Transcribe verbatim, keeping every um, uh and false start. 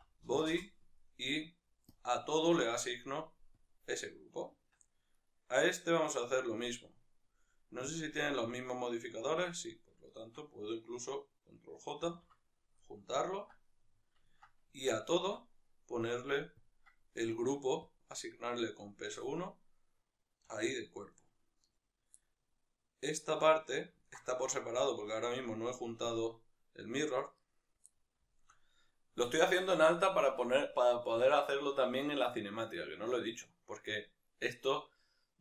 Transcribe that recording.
body y a todo le asigno ese grupo. A este vamos a hacer lo mismo. No sé si tienen los mismos modificadores, sí, por lo tanto puedo incluso control J, juntarlo y a todo ponerle el grupo, asignarle con peso uno ahí de cuerpo. Esta parte está por separado porque ahora mismo no he juntado el mirror. Lo estoy haciendo en alta para, poner, para poder hacerlo también en la cinemática, que no lo he dicho, porque esto